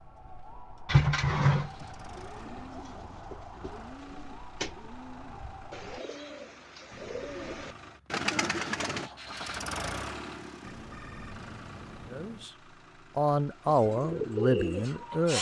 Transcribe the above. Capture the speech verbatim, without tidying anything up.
On our Libyan Earth.